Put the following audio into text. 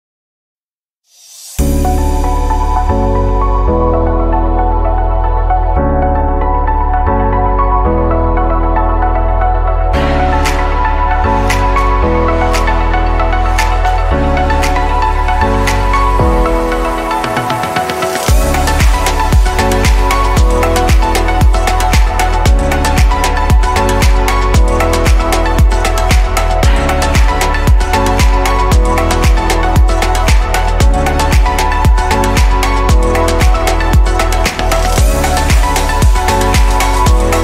(no speech)